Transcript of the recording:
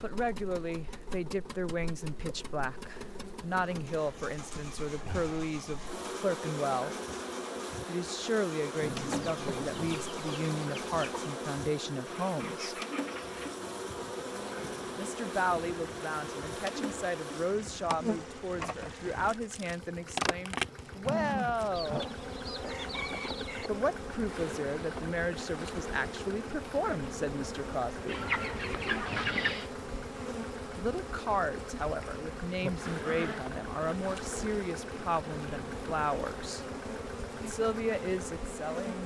But regularly, they dipped their wings in pitch black. Notting Hill, for instance, or the Purloise of Clerkenwell. It is surely a great discovery that leads to the union of hearts and foundation of homes. Mr. Bowley looked round him, and catching sight of Rose Shaw moved towards her, threw out his hands and exclaimed, "Well!" "But what proof was there that the marriage service was actually performed?" said Mr. Crosby. Little cards, however, with names engraved on them, are a more serious problem than flowers. Sylvia is excelling